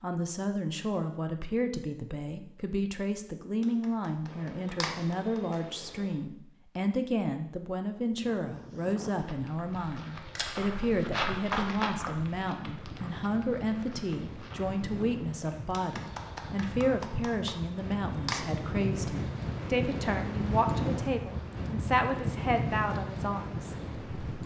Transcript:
On the southern shore of what appeared to be the bay could be traced the gleaming line where entered another large stream, and again the Buenaventura rose up in our mind. It appeared that he had been lost in the mountain, and hunger and fatigue, joined to weakness of body, and fear of perishing in the mountains had crazed him. David turned and walked to the table, and sat with his head bowed on his arms.